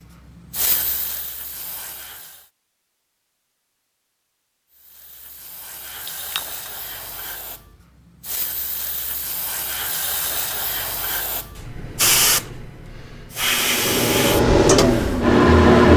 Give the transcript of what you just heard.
(no speech)